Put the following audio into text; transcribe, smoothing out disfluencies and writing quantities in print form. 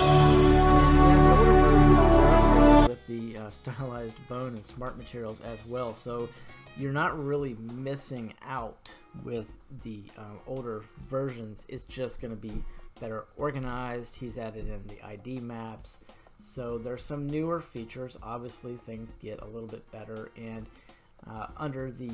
With the stylized bone and smart materials as well, so you're not really missing out with the older versions. It's just going to be better organized. He's added in the ID maps, so there's some newer features. Obviously things get a little bit better, and under the